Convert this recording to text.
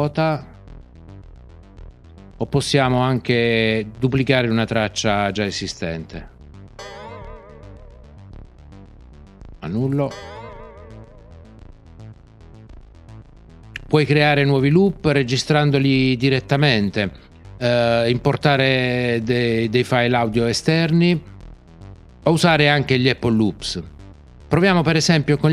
o possiamo anche duplicare una traccia già esistente. Annullo. Puoi creare nuovi loop registrandoli direttamente, importare dei file audio esterni o usare anche gli Apple Loops. Proviamo per esempio con